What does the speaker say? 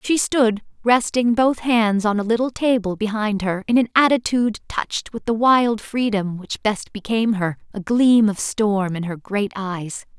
She stood, resting both hands on a little table behind her in an attitude touched with the wild freedom which best became her, a gleam of storm in her great eyes.